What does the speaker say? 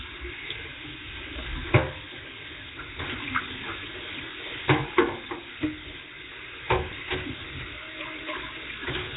(no speech)